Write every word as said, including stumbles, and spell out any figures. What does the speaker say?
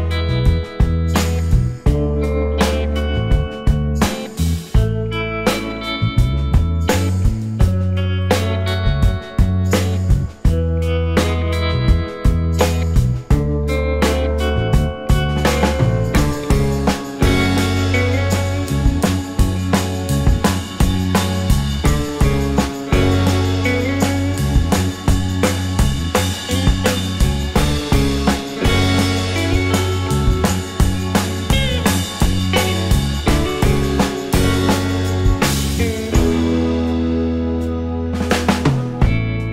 (no speech)